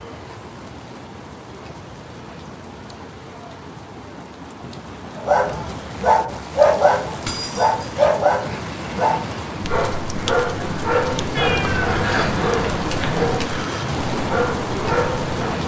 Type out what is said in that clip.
(no speech)